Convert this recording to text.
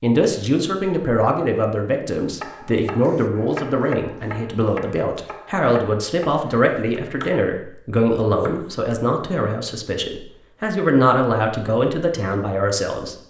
In thus usurping the prerogative of their victims, they ignored the rules of the ring and hit below the belt. Harold would slip off directly after dinner, going alone so as not to arouse suspicion, as we were not allowed to go into the town by ourselves.